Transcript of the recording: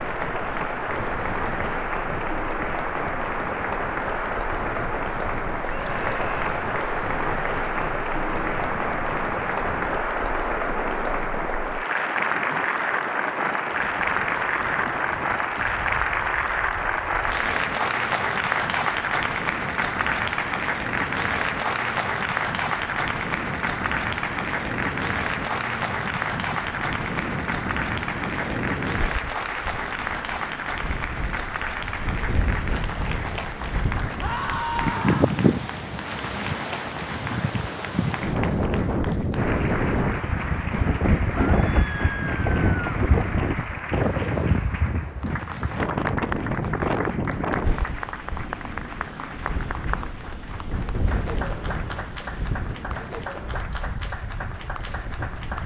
(no speech)